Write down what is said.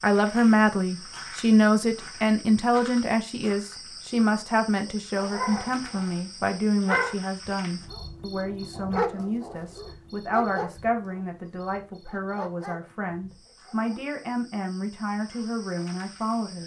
I love her madly. She knows it, and intelligent as she is, she must have meant to show her contempt for me by doing what she has done. Where you so much amused us, without our discovering that the delightful Perrault was our friend. My dear M.M. retired to her room, and I followed her.